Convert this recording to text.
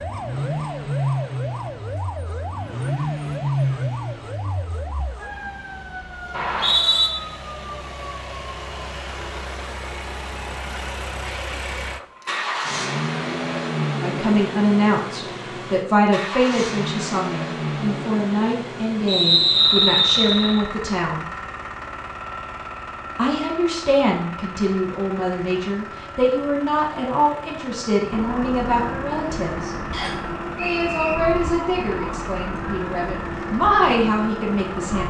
Coming unannounced, that Vida fainted when she saw me, and for a night and day would not share him with the town. I understand, continued Old Mother Nature, that you are not at all interested in learning about your relatives. He is all right as a digger, exclaimed Peter Rabbit. My, how he can make this hand